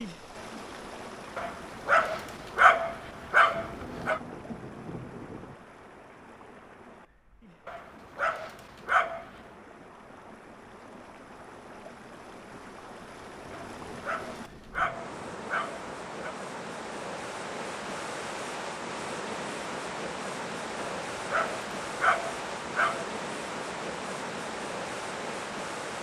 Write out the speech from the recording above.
(no speech)